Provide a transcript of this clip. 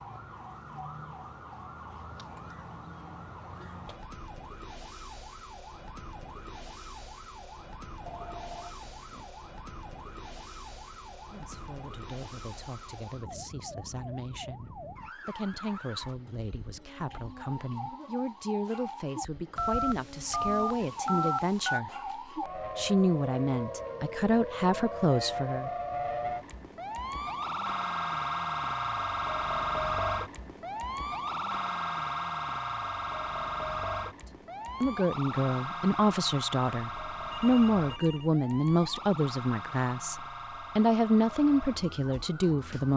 Henceforward, Udova will talk together with ceaseless animation. The cantankerous old lady was capital company. Your dear little face would be quite enough to scare away a timid adventure. She knew what I meant. I cut out half her clothes for her. I'm a Girton girl, an officer's daughter. No more a good woman than most others of my class. And I have nothing in particular to do for the moment.